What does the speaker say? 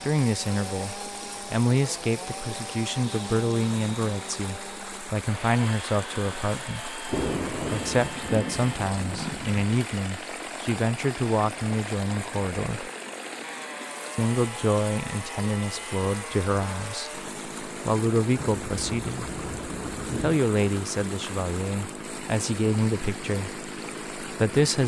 During this interval, Emily escaped the persecutions of Bertolini and Verezzi by confining herself to her apartment, except that sometimes, in an evening, she ventured to walk in the adjoining corridor. Mingled joy and tenderness flowed to her eyes, while Ludovico proceeded. "Tell your lady," said the Chevalier, as he gave me the picture, "that this has